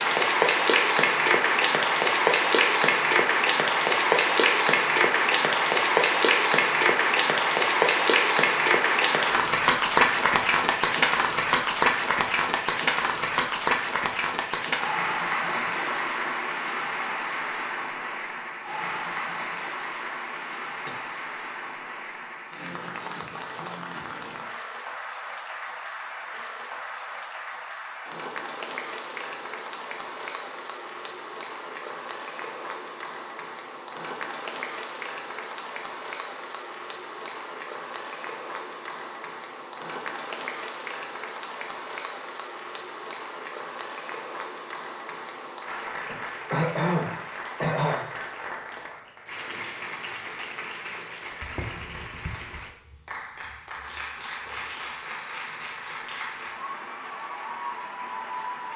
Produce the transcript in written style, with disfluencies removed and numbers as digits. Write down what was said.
(no speech)